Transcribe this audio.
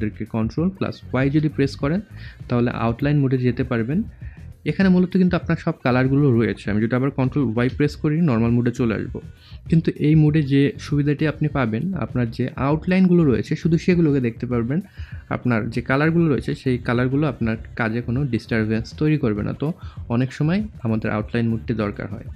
Ctrl+Y যদি press করেন তাহলে আউটলাইন মোডে যেতে পারবেন। এখানে মূলত কিন্তু আপনার সব কালারগুলো রয়েছে। আমি যদি আবার Ctrl+Y প্রেস করি নর্মাল মোডে চলে আসবো। কিন্তু এই মোডে যে সুবিধাটি আপনি পাবেন, আপনার যে আউটলাইনগুলো রয়েছে শুধু সেগুলোকে দেখতে পারবেন। আপনার যে কালারগুলো রয়েছে সেই কালারগুলো আপনার কাজে কোনো ডিস্টারবেন্স তৈরি করবে না। তো অনেক সময় আমাদের আউটলাইন মোডটি দরকার হয়।